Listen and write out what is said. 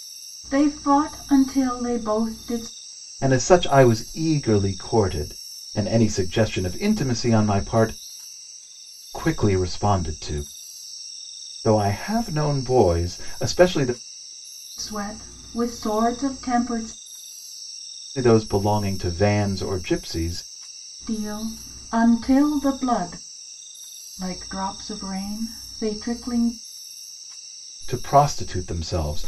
They fought until they both did. And as such I was eagerly courted, and any suggestion of intimacy on my part quickly responded to. Though I have known boys, especially the sweat, with swords of tempered, those belonging to Vans or gypsies, steal until the blood, like drops of rain, they trickling, to prostitute themselves